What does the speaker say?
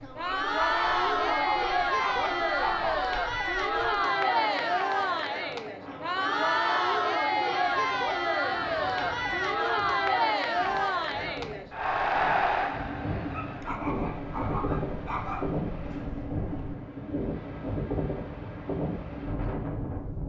(no speech)